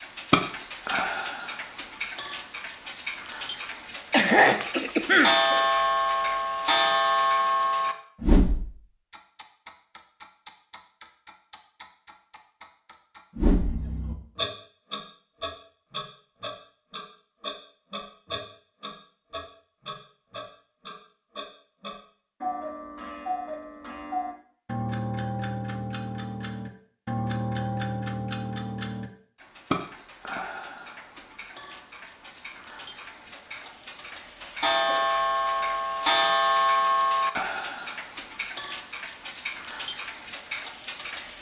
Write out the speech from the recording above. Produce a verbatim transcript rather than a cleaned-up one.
(no speech)